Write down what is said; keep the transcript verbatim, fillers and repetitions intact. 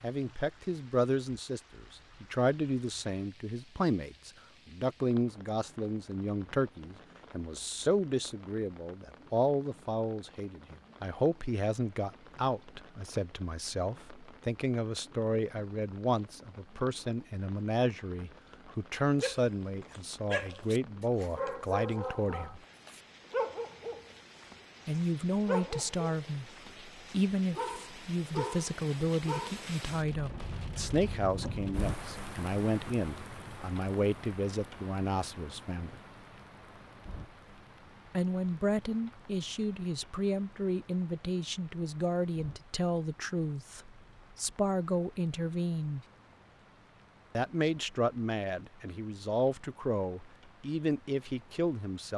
Having pecked his brothers and sisters, he tried to do the same to his playmates, ducklings, goslings, and young turkeys, and was so disagreeable that all the fowls hated him. I hope he hasn't got out, I said to myself, thinking of a story I read once of a person in a menagerie who turned suddenly and saw a great boa gliding toward him. And you've no right to starve me, even if you've the physical ability to keep me tied up. The snake house came next, and I went in, on my way to visit the rhinoceros family. And when Breton issued his peremptory invitation to his guardian to tell the truth, Spargo intervened. That made Strut mad, and he resolved to crow, even if he killed himself